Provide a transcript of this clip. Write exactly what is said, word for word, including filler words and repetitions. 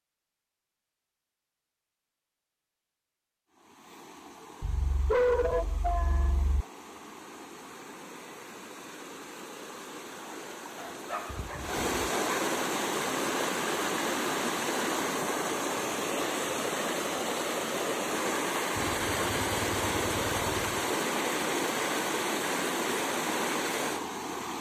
(no speech)